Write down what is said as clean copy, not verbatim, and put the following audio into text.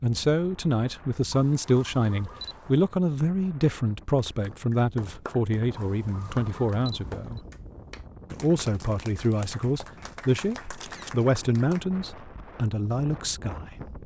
And so, tonight, with the sun still shining, we look on a very different prospect from that of 48 or even 24 hours ago. Also partly through icicles, the ship, the western mountains, and a lilac sky.